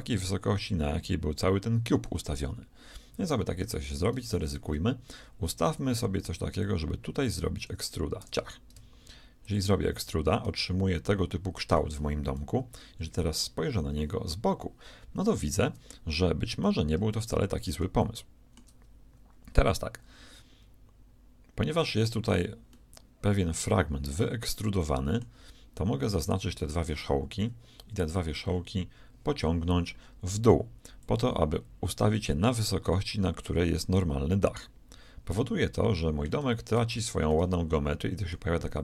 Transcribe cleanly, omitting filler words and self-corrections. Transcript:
takiej wysokości, na jakiej był cały ten cube ustawiony. Więc aby takie coś zrobić, zaryzykujmy. Ustawmy sobie coś takiego, żeby tutaj zrobić ekstruda. Ciach. Jeżeli zrobię ekstruda, otrzymuję tego typu kształt w moim domku. Jeżeli teraz spojrzę na niego z boku, no to widzę, że być może nie był to wcale taki zły pomysł. Teraz tak. Ponieważ jest tutaj pewien fragment wyekstrudowany, to mogę zaznaczyć te dwa wierzchołki i te dwa wierzchołki pociągnąć w dół, po to, aby ustawić je na wysokości, na której jest normalny dach. Powoduje to, że mój domek traci swoją ładną geometrię i to się pojawia taka